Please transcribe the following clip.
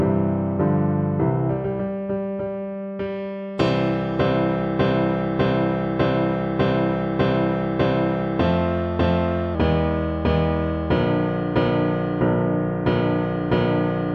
(no speech)